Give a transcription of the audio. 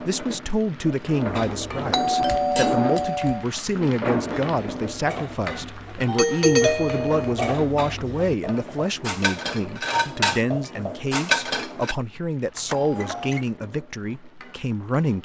This was told to the king by the scribes, that the multitude were sinning against God as they sacrificed, and were eating before the blood was well washed away, and the flesh was made clean. To dens and caves, upon hearing that Saul was gaining a victory, came running